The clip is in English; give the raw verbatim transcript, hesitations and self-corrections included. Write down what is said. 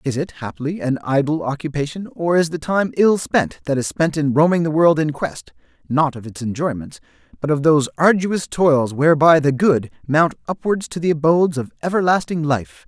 Is it, haply, an idle occupation, or is the time ill spent that is spent in roaming the world in quest, not of its enjoyments, but of those arduous toils whereby the good mount upwards to the abodes of everlasting life,